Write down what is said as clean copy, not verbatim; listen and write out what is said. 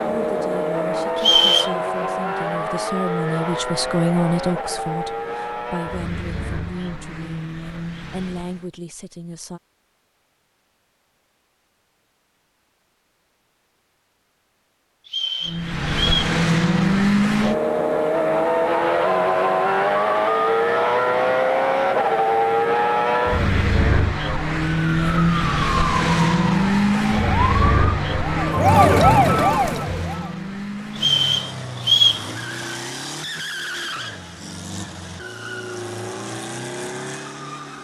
All the day long she kept herself from thinking of the ceremony which was going on at Oxford, by wandering from room to room, and languidly sitting aside.